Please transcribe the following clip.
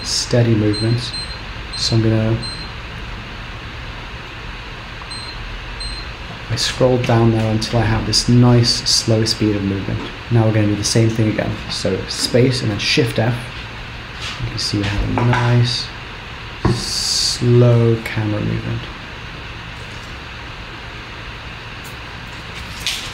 steady movements. So I scroll down now until I have this nice slow speed of movement. Now we're going to do the same thing again. So space and then Shift F. You can see we have a nice slow camera movement.